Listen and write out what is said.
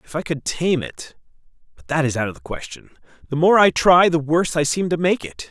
If I could tame it. But that is out of the question. The more I try, the worse I seem to make it.